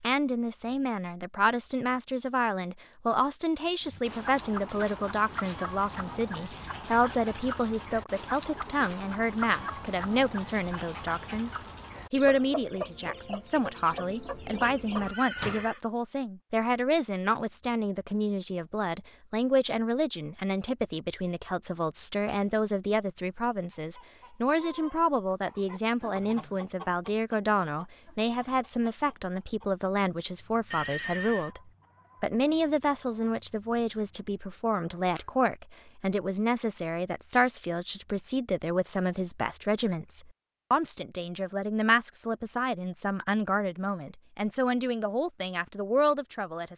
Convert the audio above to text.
And in the same manner the Protestant masters of Ireland, while ostentatiously professing the political doctrines of Locke and Sidney, held that a people who spoke the Celtic tongue and heard mass could have no concern in those doctrines. He wrote immediately to Jackson, somewhat haughtily, advising him at once to give up the whole thing. There had arisen, notwithstanding the community of blood, language, and religion, an antipathy between the Celts of Ulster and those of the other 3 provinces, nor is it improbable that the example and influence of Baldir O'Donnell may have had some effect on the people of the land which his forefathers had ruled. But many of the vessels in which the voyage was to be performed lay at Cork, and it was necessary that Sarsfield should proceed thither with some of his best regiments. Constant danger of letting the mask slip aside in some unguarded moment, and so undoing the whole thing after the world of trouble it has